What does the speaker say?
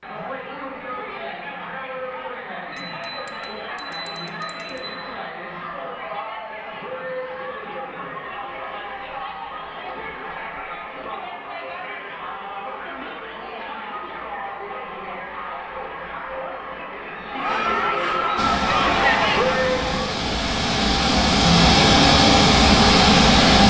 (no speech)